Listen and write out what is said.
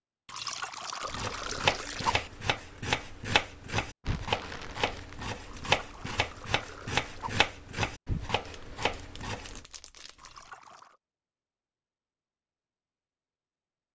(no speech)